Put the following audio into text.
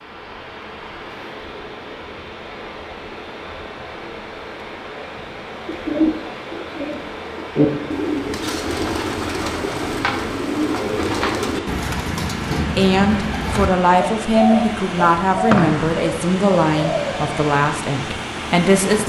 And, for the life of him, he could not have remembered a single line of the last act. And this is